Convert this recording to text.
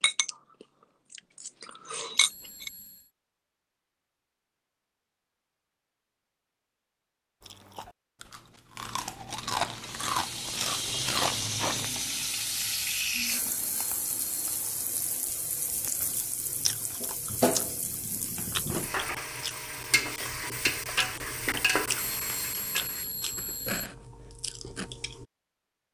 (no speech)